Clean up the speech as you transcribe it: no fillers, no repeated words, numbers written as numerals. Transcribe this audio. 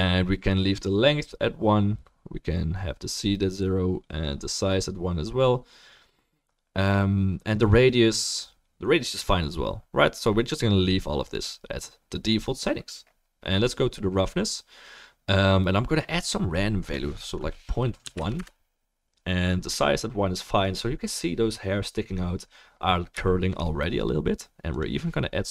And we can leave the length at 1. We can have the seed at 0 and the size at 1 as well. And the radius is fine as well, right? So we're just going to leave all of this at the default settings. And let's go to the roughness. And I'm going to add some random value, so like 0.1. And the size at 1 is fine. So you can see those hairs sticking out are curling already a little bit. And we're even going to add